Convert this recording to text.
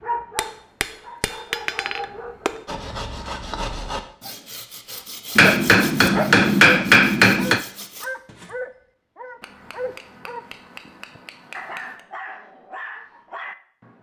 (no speech)